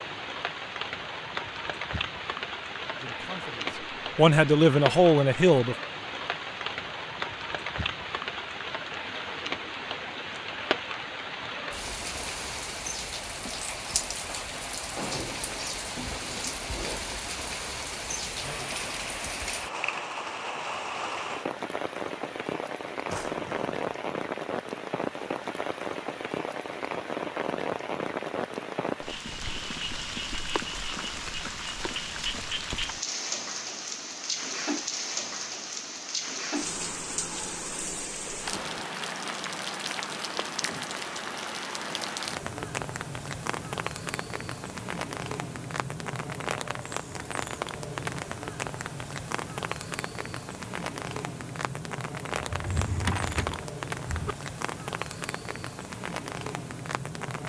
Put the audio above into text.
One had to live in a hole in a hill.